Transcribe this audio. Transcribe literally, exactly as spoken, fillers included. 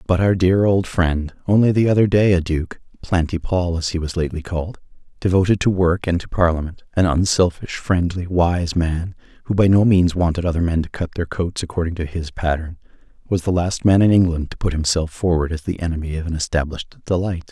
But our dear old friend, only the other day a duke, Planty Pall as he was lately called, devoted to work and to Parliament, an unselfish, friendly, wise man, who by no means wanted other men to cut their coats according to his pattern, was the last man in England to put himself forward as the enemy of an established delight.